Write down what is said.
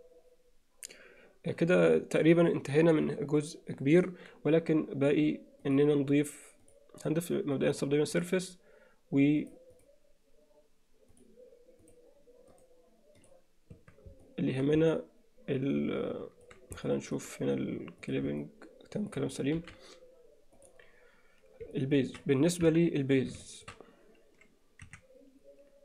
كده تقريبا انتهينا من جزء كبير، ولكن باقي اننا هنضيف مبدئيا سبدومين سيرفيس اللي يهمنا خلينا نشوف هنا الكليبنج تمام، كلام سليم. البيز، بالنسبة لي البيز